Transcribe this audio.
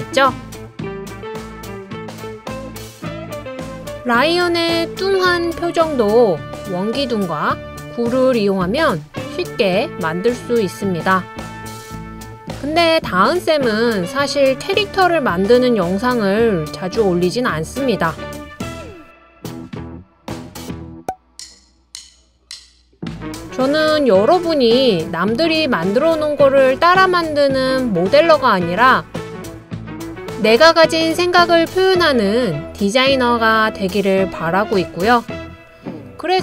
있죠. 라이언의 뚱한 표정도 원기둥과 굴을 이용하면 쉽게 만들 수 있습니다. 근데 다은쌤은 사실 캐릭터를 만드는 영상을 자주 올리진 않습니다. 저는 여러분이 남들이 만들어 놓은 거를 따라 만드는 모델러가 아니라 내가 가진 생각을 표현하는 디자이너가 되기를 바라고 있고요.